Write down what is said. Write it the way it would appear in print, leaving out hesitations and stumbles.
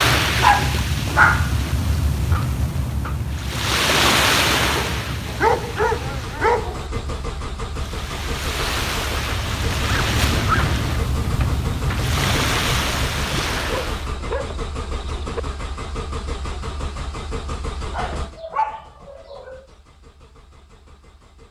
(no speech)